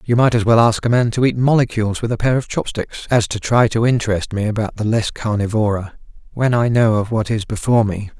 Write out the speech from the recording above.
You might as well ask a man to eat molecules with a pair of chopsticks, as to try to interest me about the less carnivora. When I know of what is before me,